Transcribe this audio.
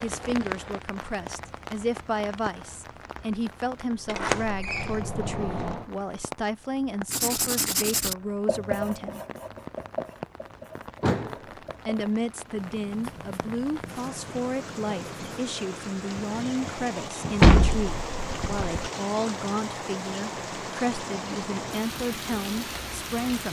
His fingers were compressed, as if by a vice, and he felt himself dragged towards the tree, while a stifling and sulphurous vapor rose around him. And amidst the din, a blue phosphoric light issued from the yawning crevice in the tree, while a tall, gaunt figure, crested with an antlered helm, sprang from